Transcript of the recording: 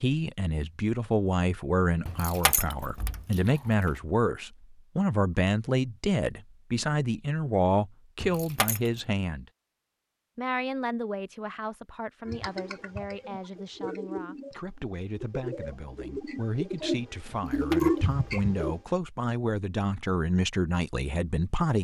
He and his beautiful wife were in our power, and to make matters worse, one of our band lay dead beside the inner wall, killed by his hand. Marion led the way to a house apart from the others at the very edge of the shelving rock. He crept away to the back of the building, where he could see to fire at a top window close by where the doctor and Mr. Knightley had been potting